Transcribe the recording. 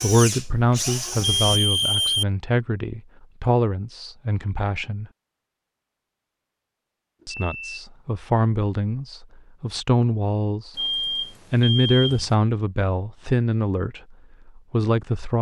The words it pronounces have the value of acts of integrity, tolerance, and compassion. It's nuts of farm buildings, of stone walls, and in midair the sound of a bell, thin and alert, was like the throb